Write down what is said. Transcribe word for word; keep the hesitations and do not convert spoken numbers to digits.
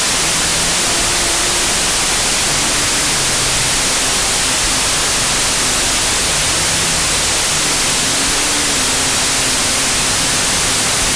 (no speech)